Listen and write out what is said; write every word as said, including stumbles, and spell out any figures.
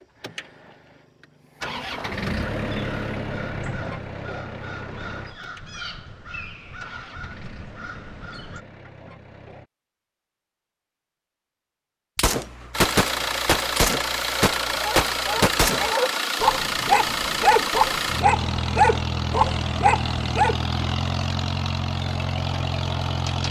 (no speech)